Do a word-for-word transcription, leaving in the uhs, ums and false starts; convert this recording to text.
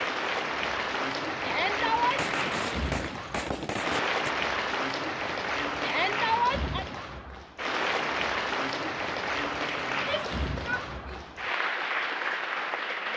(no speech)